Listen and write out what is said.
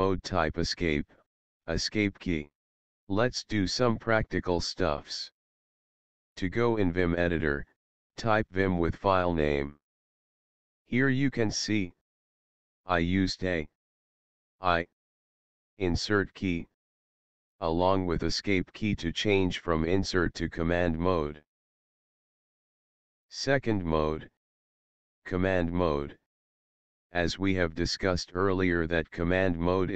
Mode type escape key. Let's do some practical stuffs. To go in Vim editor, type Vim with file name. Here you can see, I used insert key, along with escape key to change from insert to command mode. Second mode, command mode. As we have discussed earlier that command mode